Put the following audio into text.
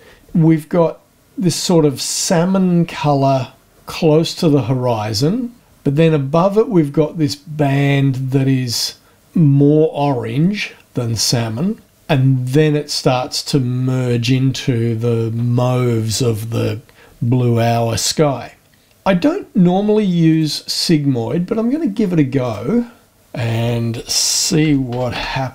we've got this sort of salmon colour close to the horizon, but then above it we've got this band that is more orange than salmon, and then it starts to merge into the mauves of the blue hour sky. I don't normally use sigmoid, but I'm going to give it a go and see what happens.